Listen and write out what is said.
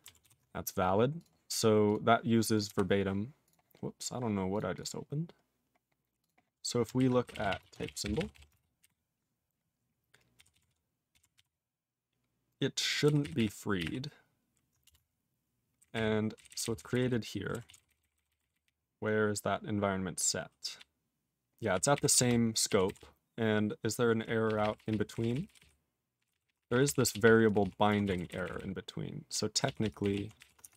That's valid. So that uses verbatim. Whoops, I don't know what I just opened. So if we look at type symbol, it shouldn't be freed. And so it's created here. Where is that environment set? Yeah, it's at the same scope. And is there an error out in between? There is this variable binding error in between. So technically,